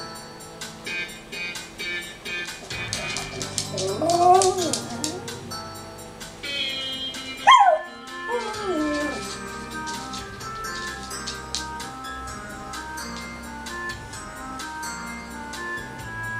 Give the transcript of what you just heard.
(no speech)